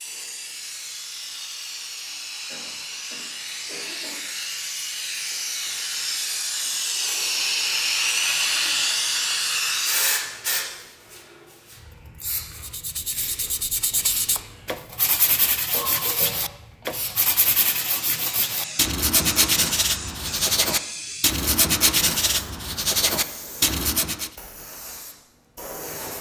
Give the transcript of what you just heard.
(no speech)